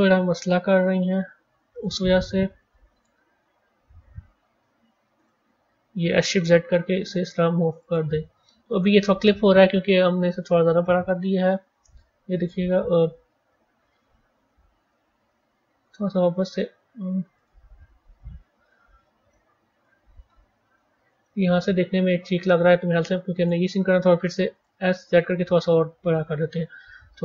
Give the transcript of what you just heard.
बड़ा मसला कर रही हैं, उस वजह से ये एशिप जेड करके इसे इस तरह मूव कर दें। तो अभी ये थोड़ा क्लिप हो रहा है क्योंकि हमने इसे थोड़ा ज़्यादा बड़ा कर दिया है। ये देखिएगा थोड़ा सा वापस से यहाँ से देखने में ठीक लग रहा है तो मेरे ख्याल से, क्योंकि हमने ये सीन करना था और फिर से एस जेड करके थोड़ा सा और बड़ा कर देते हैं।